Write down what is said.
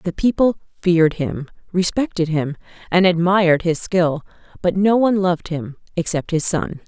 The people feared him, respected him, and admired his skill, but no one loved him except his son.